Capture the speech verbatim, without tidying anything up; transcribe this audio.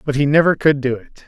but he never could do it.